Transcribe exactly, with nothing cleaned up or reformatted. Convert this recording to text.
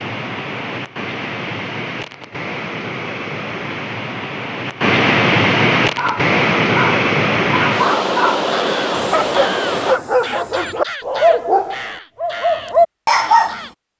(no speech)